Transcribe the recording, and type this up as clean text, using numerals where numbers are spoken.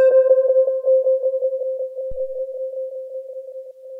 (no speech)